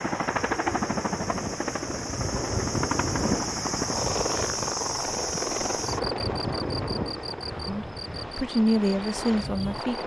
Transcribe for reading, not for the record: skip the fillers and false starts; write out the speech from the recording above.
Pretty nearly ever since on my feet.